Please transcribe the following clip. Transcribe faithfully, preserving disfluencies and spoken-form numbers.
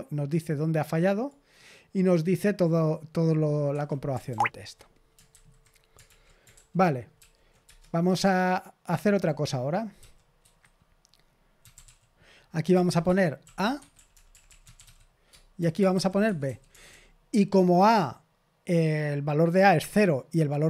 nos dice dónde ha fallado y nos dice todo, todo lo, la comprobación de texto. Vale, vamos a hacer otra cosa ahora. Aquí vamos a poner A y aquí vamos a poner B. Y como A, el valor de A es cero y el valor